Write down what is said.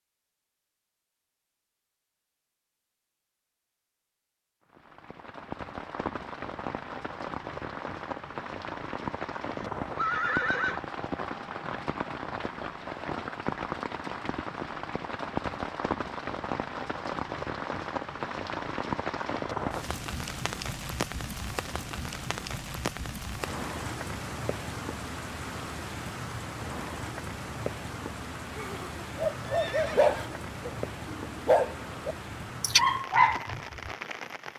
(no speech)